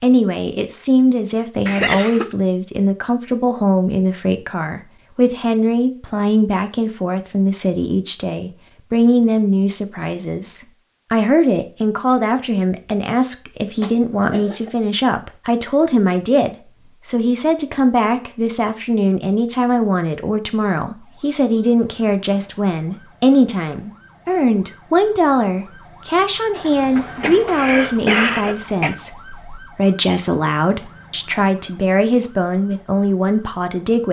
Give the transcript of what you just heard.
Anyway, it seemed as if they had always lived in the comfortable home in the freight car, with Henry plying back and forth from the city each day, bringing them new surprises. I heard it and called after him and asked if he didn't want me to finish up. I told him I did. So he said to come back this afternoon anytime I wanted, or tomorrow. He said he didn't care just when. Anytime. Earned $1. Cash on hand, $3.85. Read Jess aloud. Tried to bury his bone with only one paw to dig with.